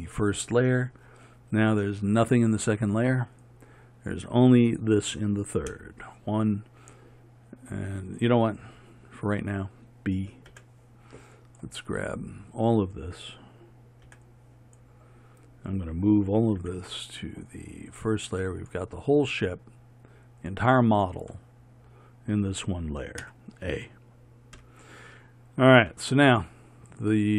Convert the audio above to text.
first layer. Now there's nothing in the second layer. There's only this in the third. 1, and you know what? For right now, B. Let's grab all of this. I'm going to move all of this to the first layer. We've got the whole ship, the entire model, in this one layer, A. All right, so now the